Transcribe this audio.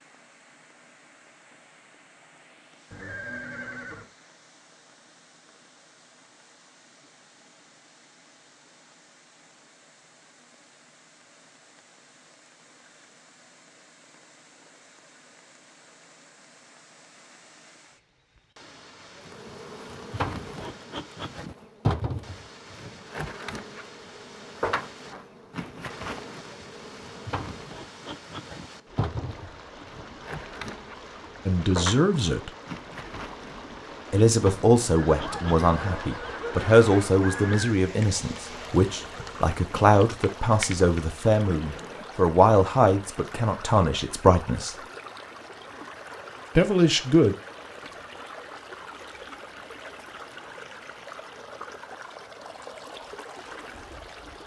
And deserves it. Elizabeth also wept and was unhappy, but hers also was the misery of innocence, which, like a cloud that passes over the fair moon, for a while hides but cannot tarnish its brightness. Devilish good.